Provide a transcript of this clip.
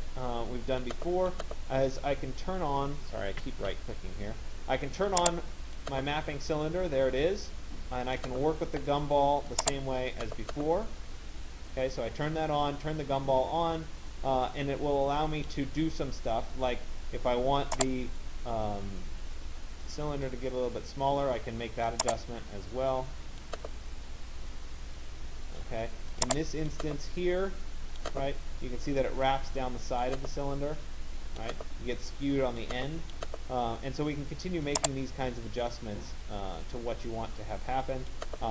we've done before, as I can turn on, sorry I keep right clicking here, I can turn on my mapping cylinder, there it is, and I can work with the gumball the same way as before. Okay, so I turn that on, turn the gumball on, and it will allow me to do some stuff, like if I want the cylinder to get a little bit smaller, I can make that adjustment as well. Okay, in this instance here, right, you can see that it wraps down the side of the cylinder, right, it gets skewed on the end, and so we can continue making these kinds of adjustments to what you want to have happen.